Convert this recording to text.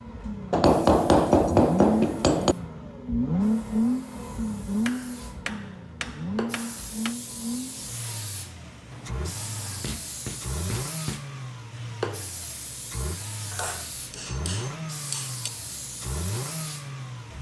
(no speech)